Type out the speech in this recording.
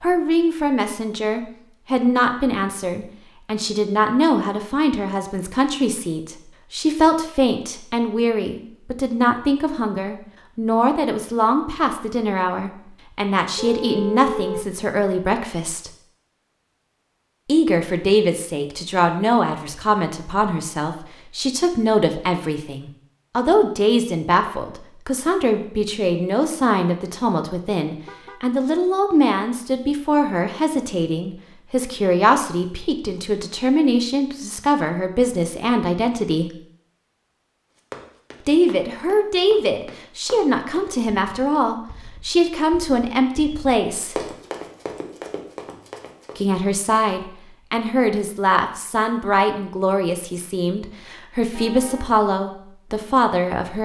Her ring for a messenger had not been answered, and she did not know how to find her husband's country seat. She felt faint and weary, but did not think of hunger, nor that it was long past the dinner hour, and that she had eaten nothing since her early breakfast. Eager for David's sake to draw no adverse comment upon herself, she took note of everything. Although dazed and baffled, Cassandra betrayed no sign of the tumult within, and the little old man stood before her hesitating, his curiosity piqued into a determination to discover her business and identity. David, her David! She had not come to him after all. She had come to an empty place. Looking at her side, and heard his laugh, sun-bright and glorious he seemed, her Phoebus Apollo, the father of her